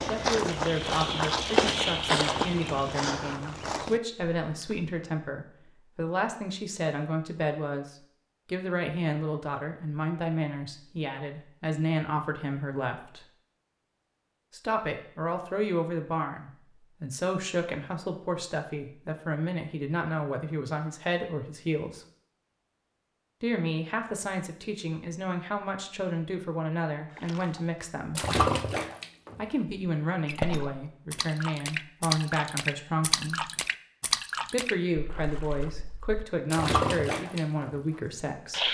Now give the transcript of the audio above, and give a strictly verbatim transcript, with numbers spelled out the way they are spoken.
Definitely observed Optimus freaking sucks in her candy ball dinner game, which evidently sweetened her temper. For the last thing she said on going to bed was, "Give the right hand, little daughter, and mind thy manners," he added, as Nan offered him her left. "Stop it, or I'll throw you over the barn." And so shook and hustled poor Stuffy that for a minute he did not know whether he was on his head or his heels. Dear me, half the science of teaching is knowing how much children do for one another and when to mix them. "I can beat you in running, anyway," returned Nan, falling back on her strong-arm. "Good for you," cried the boys, quick to acknowledge courage even in one of the weaker sex.